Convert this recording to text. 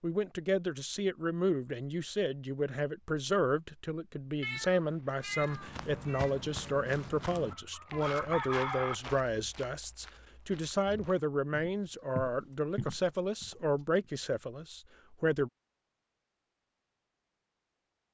We went together to see it removed, and you said you would have it preserved till it could be examined by some ethnologist or anthropologist, one or other of those dry as dusts, to decide whether remains are dolichocephalous or brachycephalous, whether